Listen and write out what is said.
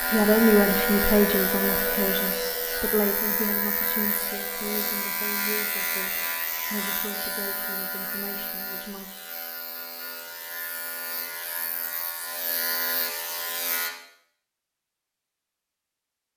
He had only read a few pages on this occasion, but later he had an opportunity of perusing the whole year's report and overthought the great deal of information which might...